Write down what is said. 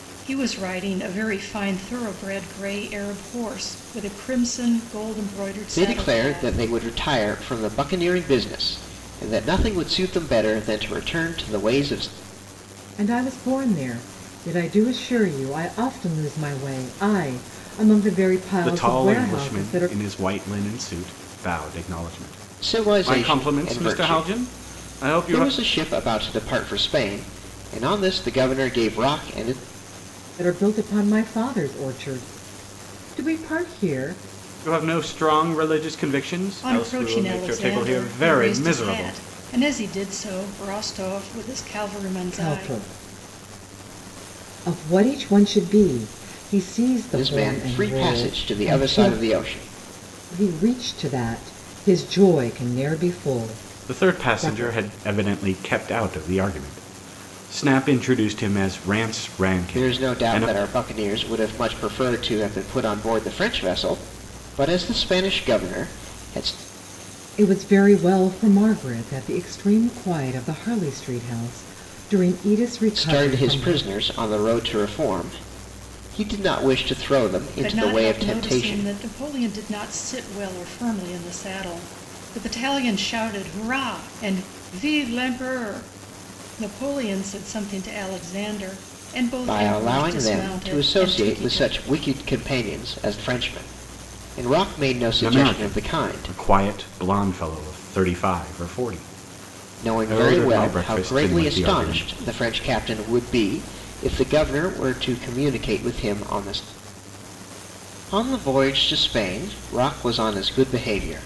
He was riding a very fine thoroughbred gray Arab horse with a crimson gold-embroidered saddle. They declared that they would retire from the buccaneering business, and that nothing would suit them better than to return to the ways of... And I was born there, yet I do assure you I often lose my way, aye, among the very piles of warehouses that are... The tall Englishman in his white linen suit bowed acknowledgment. Civilization. My compliments, Mr. Haljan. I hope you... There was a ship about to depart for Spain, and on this the governor gave Rock and it... that are built upon my father's orchard. Do we part here? You have no strong religious convictions? On approaching Alexander, here very raised miserable. His hat, and as he did so, Rostov, with his cavalryman's eye... Of what each one should be, he seized the horn and free passage to the other side of the ocean. He reached to that. His joy can ne'er be full. The third passenger had evidently kept out of the argument. Snap introduced him as Rance Rankin. There is no doubt that our buccaneers would have much preferred to have been put on board the French vessel, but as the Spanish governor had... It was very well for Margaret that the extreme quiet of the Harley Street house during Edith's recovery started his prisoners on the road to reform. He did not wish to throw them into the way of temptation. That Napoleon did not sit well or firmly in the saddle. The battalion shouted, "Hurrah!" and "Vive l'Empereur!" Napoleon said something to Alexander, and both by allowing them to associate with such wicked companions as Frenchmen. And Rock made no suggestion of the kind. A quiet, blond fellow of 35 or 40. Knowing very well how greatly astonished the French captain would be if the governor were to communicate with him on this. On the voyage to Spain, Rock was on his good behavior.